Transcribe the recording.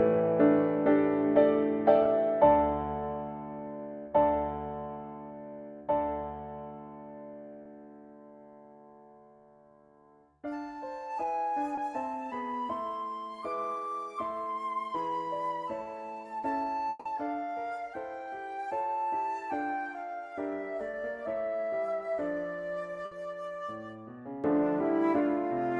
(no speech)